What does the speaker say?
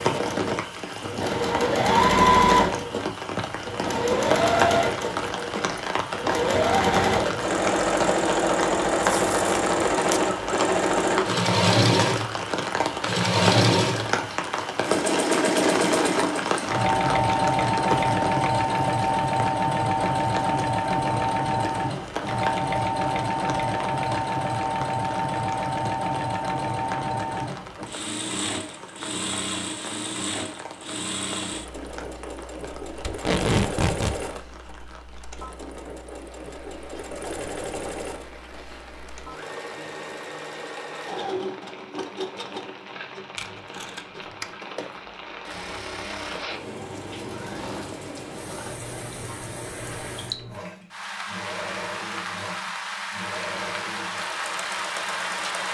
(no speech)